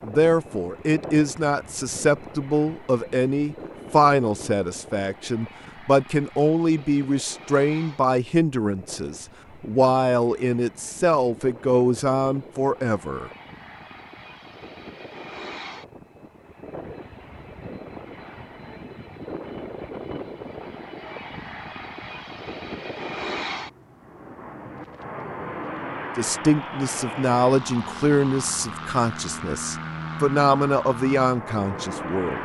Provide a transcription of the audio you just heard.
Therefore, it is not susceptible of any final satisfaction, but can only be restrained by hindrances, while in itself it goes on forever. Distinctness of knowledge and clearness of consciousness, phenomena of the unconscious world.